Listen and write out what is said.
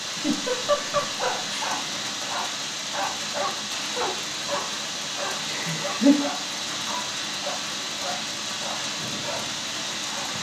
(no speech)